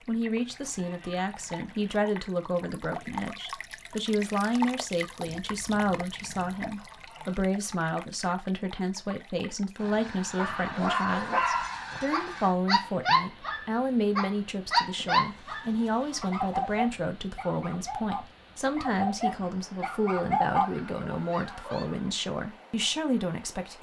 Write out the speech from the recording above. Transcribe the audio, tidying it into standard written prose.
When he reached the scene of the accident, he dreaded to look over the broken edge, but she was lying there safely, and she smiled when she saw him, a brave smile that softened her tense white face into the likeness of a frightened child's. During the following fortnight, Alan made many trips to the shore, and he always went by the branch road to the Four Winds Point. Sometimes he called himself a fool and vowed he would go no more to the Four Winds shore. "You surely don't expect to